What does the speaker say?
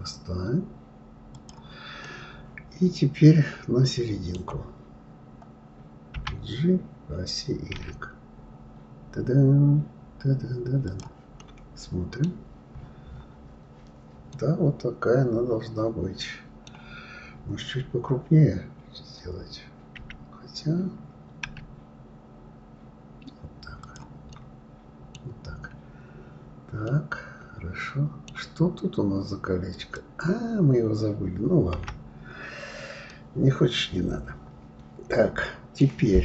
Поставим. И теперь на серединку. G, оси Y. Та-дам, та-дам-та-дам. Смотрим. Да, вот такая она должна быть. Может, чуть покрупнее сделать. Хотя... Вот так. Вот так. Так, хорошо. Что тут у нас за колечко? А, мы его забыли. Ну ладно. Не хочешь, не надо. Так, теперь